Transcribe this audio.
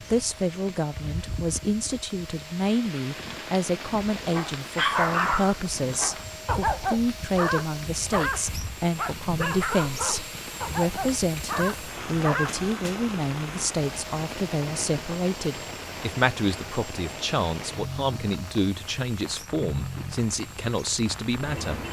This federal government was instituted mainly as a common agent for foreign purposes, for free trade among the states, and for common defense. Representative liberty will remain in the states after they are separated. If matter is the property of chance, what harm can it do to change its form, since it cannot cease to be matter?